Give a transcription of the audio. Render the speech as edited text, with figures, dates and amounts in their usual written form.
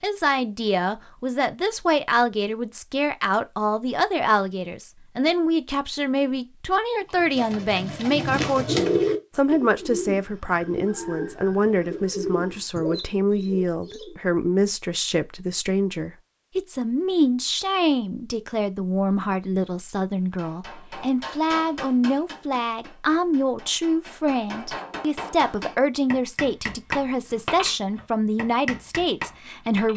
His idea was that this white alligator would scare out all the other alligators, and then we'd capture maybe 20 or 30 on the banks and make our fortune." Some had much to say of her pride and insolence, and wondered if Mrs. Montresor would tamely yield her mistress-ship to the stranger. "It's a mean shame," declared the warm-hearted little Southern girl, "and flag or no flag, I'm your true friend." The step of urging their state to declare her secession from the United States, and her